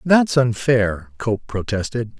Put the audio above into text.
"That's unfair," Cope protested.